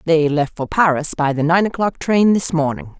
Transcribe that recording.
They left for Paris by the 9 o'clock train this morning.